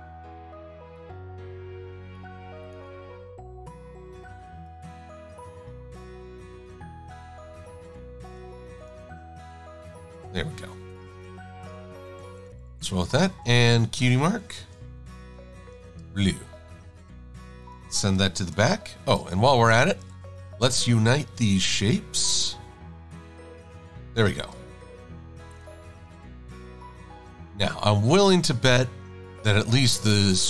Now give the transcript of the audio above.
There we go. Let's roll with that. And cutie mark. Blue. Send that to the back. Oh, and while we're at it, let's unite these shapes. There we go. Now, I'm willing to bet that at least the